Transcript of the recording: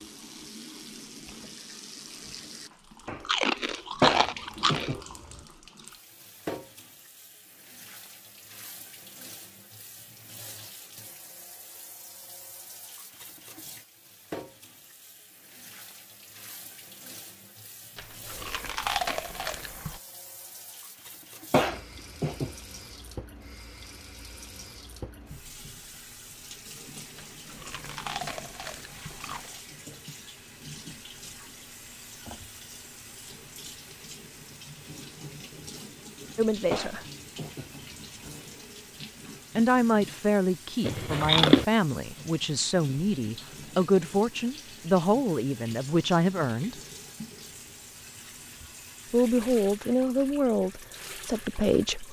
Later. And I might fairly keep for my own family, which is so needy, a good fortune, the whole even of which I have earned. We'll behold in another world, said the page,